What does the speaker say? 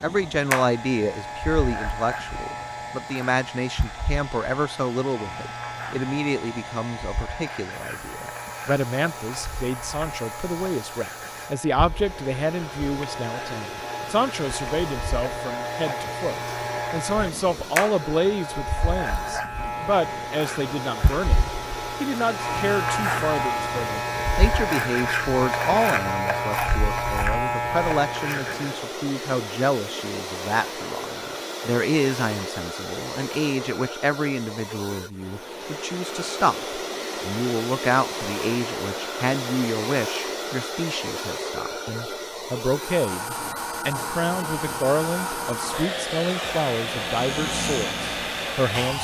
Every general idea is purely intellectual. Let the imagination tamper ever so little with it, it immediately becomes a particular idea. Rhadamanthus bade Sancho put away his rack, as the object they had in view was now attained. Sancho surveyed himself from head to foot, and saw himself all ablaze with flames. But, as they did not burn him, he did not care too far that was burning. Nature behaves towards all animals left to her care with a predilection that seems to prove how jealous she is of that prerogative. There is, I am sensible, an age at which every individual of you would choose to stop, and you will look out for the age at which, had you your wish, your species had stopped. A brocade, and crowned with a garland of sweet-smelling flowers of divers sorts, her hands